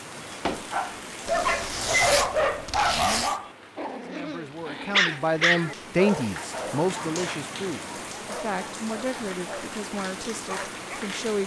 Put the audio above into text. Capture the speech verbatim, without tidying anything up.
Members were accounted by them dainties, most delicious food. In fact, more decorative because more artistic, than showy